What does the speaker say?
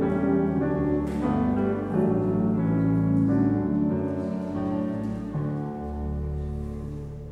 (no speech)